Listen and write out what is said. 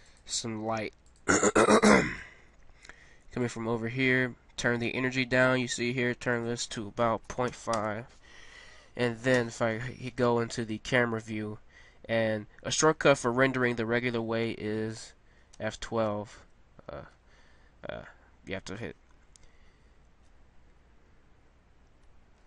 some light coming from over here. Turn the energy down. You see here, turn this to about 0.5. And then if I go into the camera view, and a shortcut for rendering the regular way is F12. You have to hit